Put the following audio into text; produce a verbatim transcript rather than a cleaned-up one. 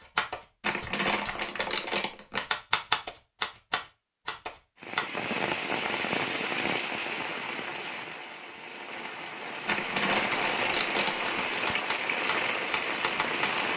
(no speech)